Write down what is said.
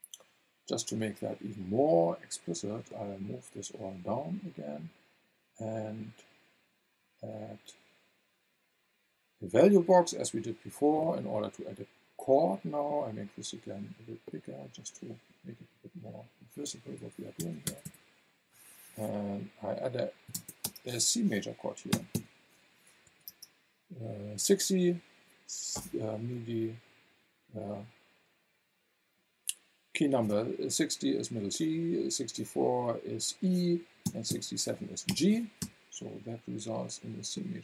Just to make that even more explicit, I'll move this all down again and add a value box as we did before. In order to add a chord now, I make this again a bit bigger just to make it a bit more visible what we are doing here. And I add a C major chord here. 60 MIDI. Key number 60 is middle C, 64 is E, and 67 is G. So that results in the C major